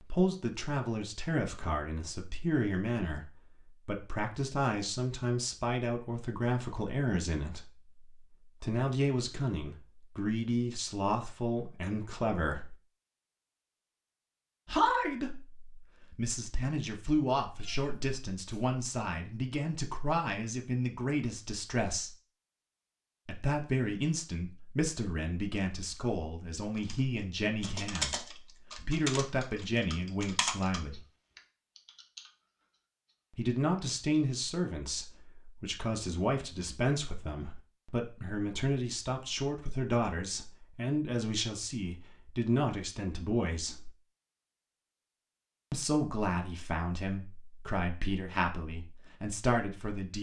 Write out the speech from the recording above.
posed the traveler's tariff card in a superior manner, but practiced eyes sometimes spied out orthographical errors in it. Thénardier was cunning, greedy, slothful, and clever. "Hide!" Mrs. Tanager flew off a short distance to one side and began to cry as if in the greatest distress. At that very instant, Mr. Wren began to scold as only he and Jenny can. Peter looked up at Jenny and winked slyly. He did not disdain his servants, which caused his wife to dispense with them, but her maternity stopped short with her daughters, and, as we shall see, did not extend to boys. "I'm so glad he found him," cried Peter happily, and started for the